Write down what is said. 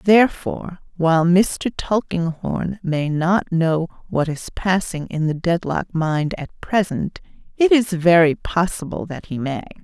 Therefore, while Mr. Tulkinghorn may not know what is passing in the Dedlock mind at present, it is very possible that he may.